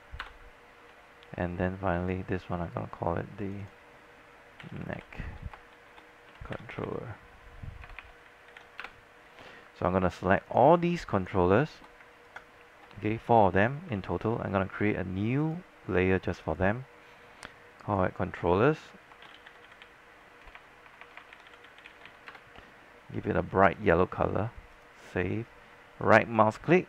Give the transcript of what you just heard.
And then finally this one I'm gonna call it the neck controller. So I'm gonna select all these controllers, okay, 4 of them in total. I'm gonna create a new layer just for them, call it controllers. Give it a bright yellow color. Save. Right mouse click,